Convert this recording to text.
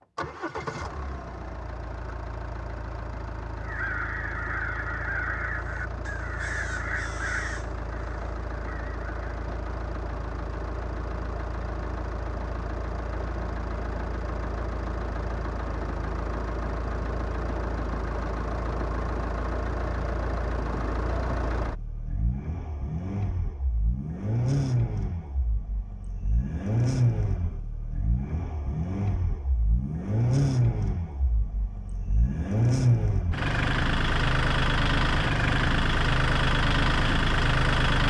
(no speech)